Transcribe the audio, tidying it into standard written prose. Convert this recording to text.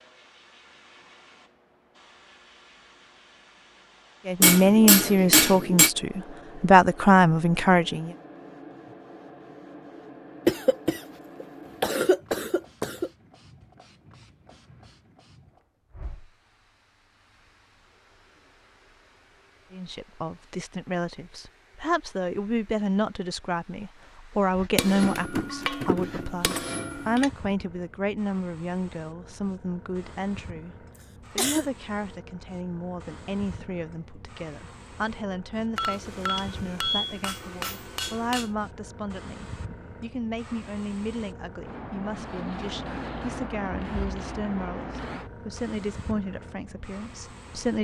Gave me many and serious talkings to about the crime of encouraging of distant relatives. Perhaps, though, it would be better not to describe me, or I will get no more apples, I would reply. I am acquainted with a great number of young girls, some of them good and true, but you have a character containing more than any three of them put together. Aunt Helen turned the face of the large mirror flat against the wall, while I remarked despondently, "You can make me only middling ugly. You must be a magician." Mr. Garron, who was a stern moralist, was certainly disappointed at Frank's appearance.